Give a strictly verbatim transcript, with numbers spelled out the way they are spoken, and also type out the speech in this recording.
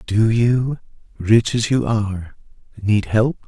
Do you, rich as you are, need help?